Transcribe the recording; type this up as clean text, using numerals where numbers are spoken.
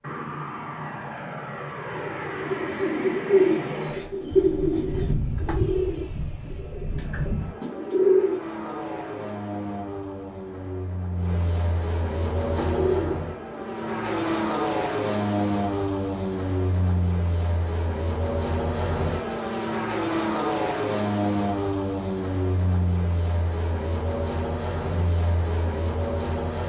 (no speech)